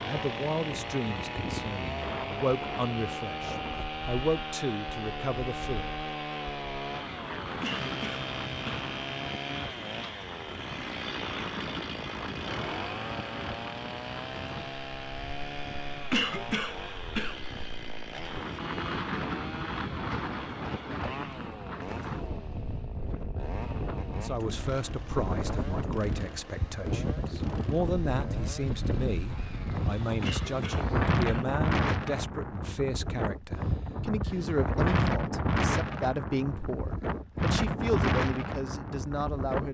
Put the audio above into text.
I had the wildest dreams concerning you. I woke unrefreshed. I woke too to recover the feeling. I was first apprised of my great expectations. More than that, he seems to me, I may misjudge him, to be a man of a desperate and fierce character. Who can accuse her of any fault except that of being poor? But she feels it only because it does not allow her